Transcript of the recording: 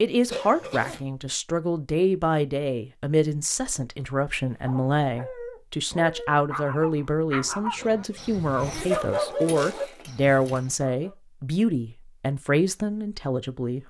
It is heart-racking to struggle day by day amid incessant interruption and melee, to snatch out of the hurly-burly some shreds of humor or pathos, or, dare one say, beauty, and phrase them intelligibly.